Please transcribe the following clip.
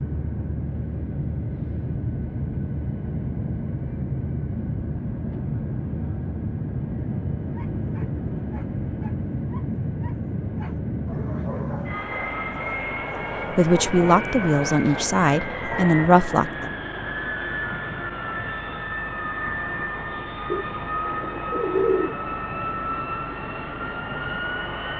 with which we lock the wheels on each side and then rough lock them.